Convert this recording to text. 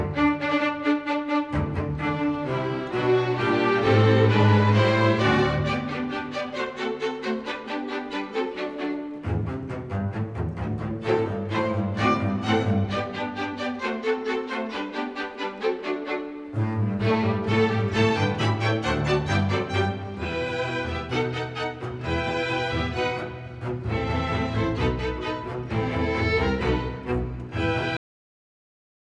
(no speech)